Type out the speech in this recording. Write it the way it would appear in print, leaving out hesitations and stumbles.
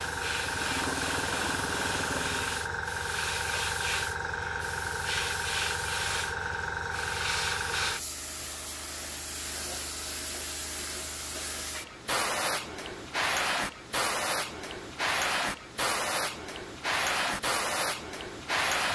(no speech)